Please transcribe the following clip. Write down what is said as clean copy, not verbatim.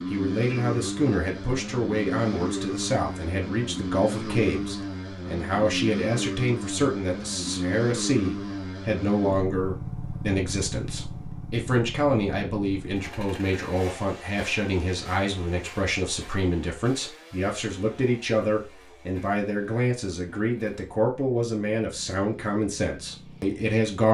He related how the schooner had pushed her way onwards to the south and had reached the Gulf of Cabes, and how she had ascertained for certain that the Sahara Sea had no longer in existence. A French colony, I believe, interposed Major Oliphant, half shutting his eyes with an expression of supreme indifference. The officers looked at each other, and by their glances agreed that the corporal was a man of sound common sense. It has gone